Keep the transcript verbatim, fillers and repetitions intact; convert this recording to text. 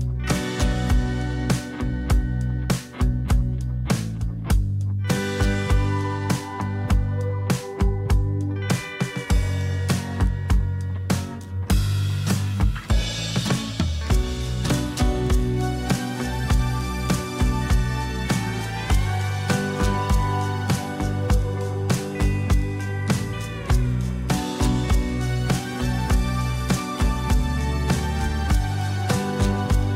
(no speech)